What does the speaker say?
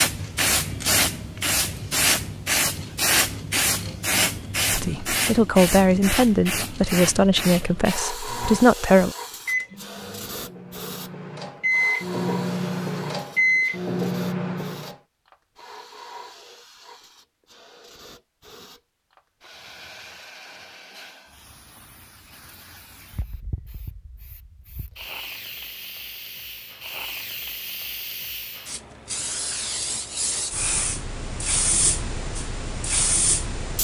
Little Colbert is independent, that is astonishing, I confess, but is not terrible.